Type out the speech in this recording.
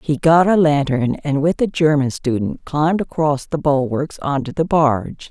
He got a lantern and with a German student climbed across the bulwarks onto the barge.